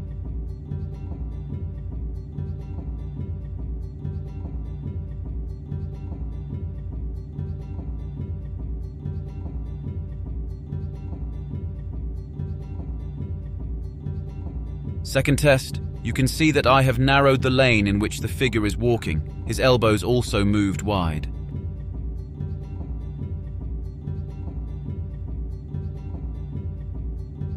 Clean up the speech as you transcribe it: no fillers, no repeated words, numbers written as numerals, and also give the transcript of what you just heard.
Second test, you can see that I have narrowed the lane in which the figure is walking. His elbows also moved wide.